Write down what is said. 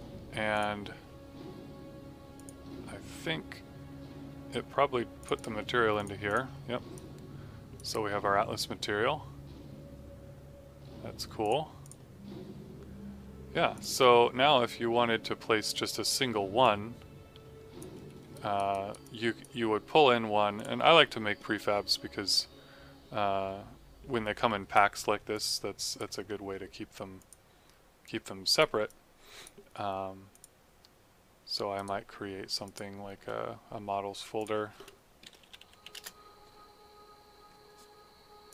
and I think it probably put the material into here. Yep. So we have our Atlas material. That's cool. Yeah, so now if you wanted to place just a single one, you would pull in one, and I like to make prefabs because when they come in packs like this, that's a good way to keep them separate. So I might create something like a models folder.